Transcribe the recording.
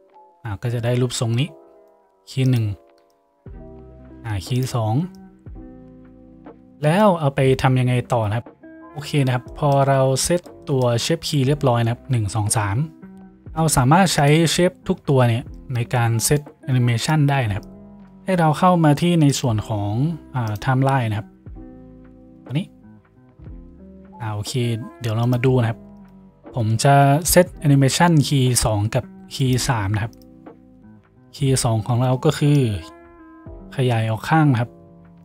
ก็จะได้รูปทรงนี้คีย์1คีย์2แล้วเอาไปทำยังไงต่อนะครับโอเคนะครับพอเราเซตตัวเชฟคีย์เรียบร้อยนะครับ1 2 3เราสามารถใช้เชฟทุกตัวเนี่ยในการเซตแอนิเมชันได้นะครับให้เราเข้ามาที่ในส่วนของไทม์ไลน์นะครับอันนี้โอเคเดี๋ยวเรามาดูนะครับผมจะเซตแอนิเมชันคีย์2กับคีย์3นะครับคีย์2ของเราก็คือขยายออกข้างนะครับ